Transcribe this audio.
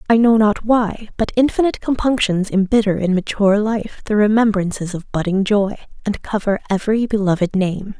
I know not why, but infinite compunctions embitter in mature life the remembrances of budding joy, and cover every beloved name.